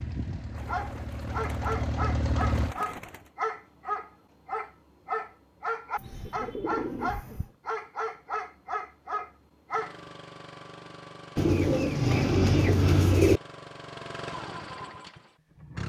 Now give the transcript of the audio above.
(no speech)